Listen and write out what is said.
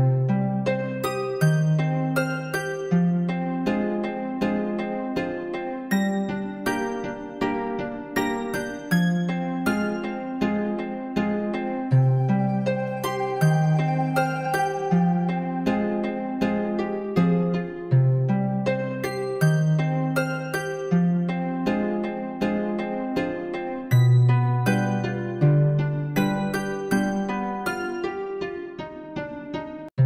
(no speech)